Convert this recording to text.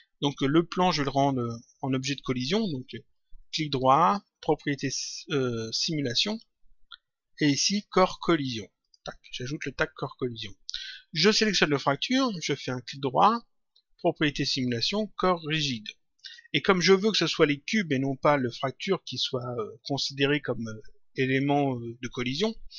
Donc le plan, je vais le rendre en objet de collision, donc clic droit, propriété simulation, et ici corps collision. J'ajoute le tag corps collision. Je sélectionne le fracture, je fais un clic droit, propriété simulation, corps rigide. Et comme je veux que ce soit les cubes et non pas le fracture qui soit considéré comme élément de collision,